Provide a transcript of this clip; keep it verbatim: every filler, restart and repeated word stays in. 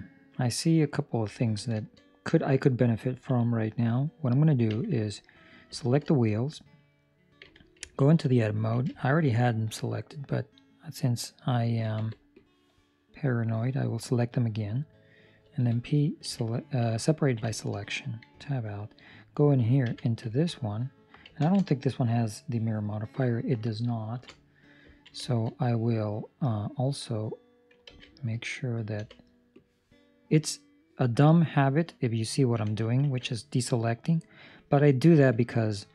I see a couple of things that could I could benefit from right now. What I'm going to do is select the wheels, go into the edit mode. I already had them selected, but since I am paranoid, I will select them again, and then P select, uh, separate by selection, tab out, go in here into this one, and I don't think this one has the mirror modifier. It does not, so I will uh, also make sure that it's a dumb habit if you see what I'm doing, which is deselecting, but I do that because